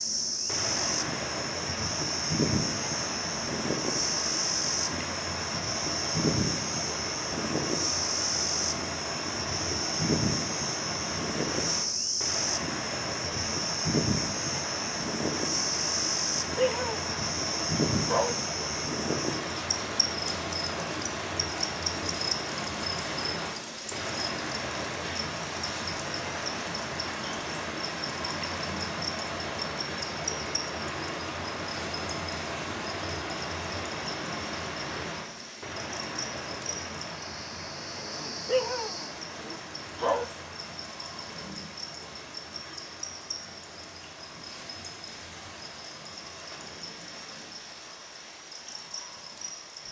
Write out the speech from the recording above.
(no speech)